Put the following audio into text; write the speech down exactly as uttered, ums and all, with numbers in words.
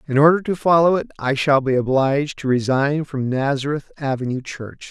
In order to follow it, I shall be obliged to resign from Nazareth Avenue Church.